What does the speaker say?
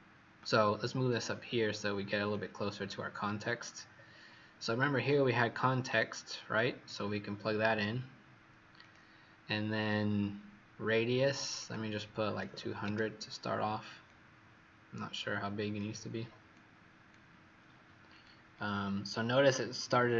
So let's move this up here so we get a little bit closer to our context. So remember here we had context, right? So we can plug that in. And then radius, let me just put like 200 to start off. I'm not sure how big it needs to be. So notice it started